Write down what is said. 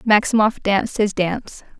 Maximoff danced his dance.